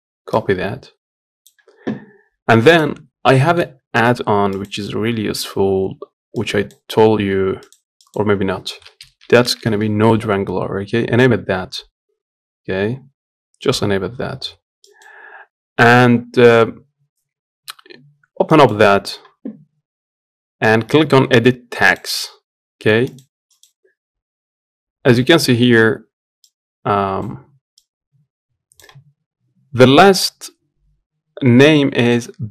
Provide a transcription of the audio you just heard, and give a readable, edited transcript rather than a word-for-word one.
Copy that. And then I have an add-on which is really useful, which I told you, or maybe not. That's going to be Node Wrangler. Okay, enable that. Okay, just enable that. And open up that and click on Edit Tags. Okay, as you can see here, the last name is